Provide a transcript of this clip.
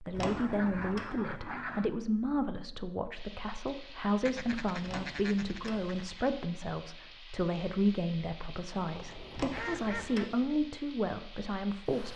The lady then removed the lid, and it was marvellous to watch the castle, houses and farmyards begin to grow and spread themselves till they had regained their proper size. Because I see only too well that I am forced